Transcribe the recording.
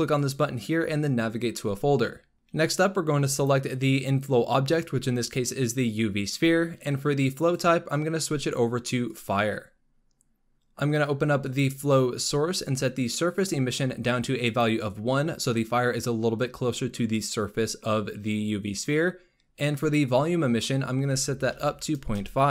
Click on this button here and then navigate to a folder. Next up, we're going to select the inflow object, which in this case is the UV sphere. And for the flow type, I'm going to switch it over to fire. I'm going to open up the flow source and set the surface emission down to a value of 1. So the fire is a little bit closer to the surface of the UV sphere. And for the volume emission, I'm going to set that up to 0.5.